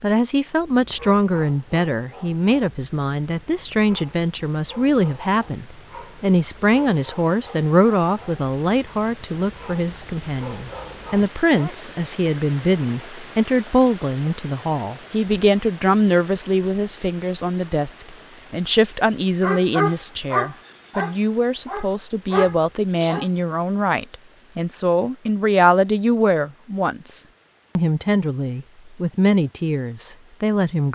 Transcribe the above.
But as he felt much stronger and better, he made up his mind that this strange adventure must really have happened, and he sprang on his horse and rode off with a light heart to look for his companions. And the prince, as he had been bidden, entered boldly into the hall. He began to drum nervously with his fingers on the desk, and shift uneasily in his chair. But you were supposed to be a wealthy man in your own right, and so in reality you were, once. Him tenderly, with many tears, they let him